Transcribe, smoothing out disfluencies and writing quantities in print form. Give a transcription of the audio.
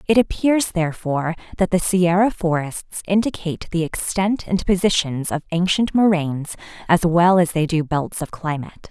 It appears, therefore, that the Sierra forests indicate the extent and positions of ancient moraines as well as they do belts of climate.